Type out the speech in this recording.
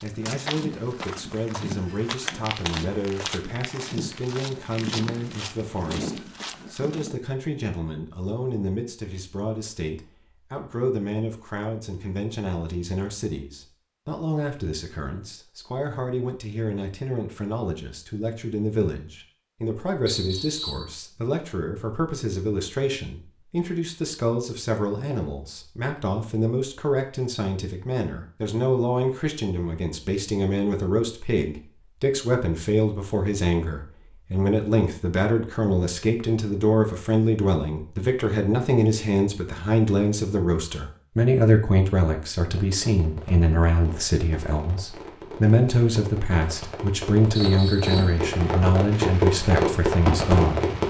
As the isolated oak that spreads his umbrageous top in the meadows surpasses his spindling congener into the forest, so does the country gentleman, alone in the midst of his broad estate, outgrow the man of crowds and conventionalities in our cities. Not long after this occurrence, Squire Hardy went to hear an itinerant phrenologist who lectured in the village. In the progress of his discourse, the lecturer, for purposes of illustration, introduced the skulls of several animals, mapped off in the most correct and scientific manner. There's no law in Christendom against basting a man with a roast pig. Dick's weapon failed before his anger, and when at length the battered colonel escaped into the door of a friendly dwelling, the victor had nothing in his hands but the hind legs of the roaster. Many other quaint relics are to be seen in and around the city of Elms, mementos of the past which bring to the younger generation a knowledge and respect for things gone.